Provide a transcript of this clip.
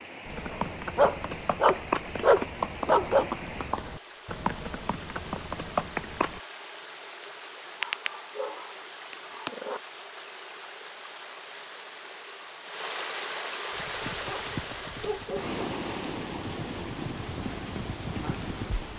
(no speech)